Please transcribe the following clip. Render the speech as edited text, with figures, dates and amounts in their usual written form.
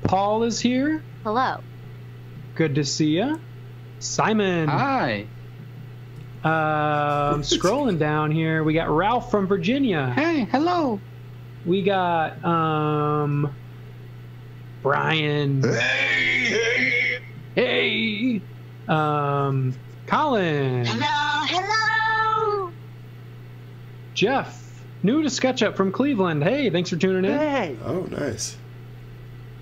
Paul is here. Hello. Good to see ya. Simon. Hi. Scrolling down here, we got Ralph from Virginia. Hey, hello. We got Brian. Hey. Colin. Hello. Jeff, new to SketchUp from Cleveland. Hey, thanks for tuning in. Hey. Oh, nice.